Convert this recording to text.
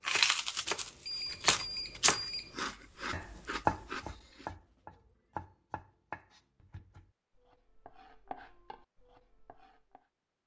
(no speech)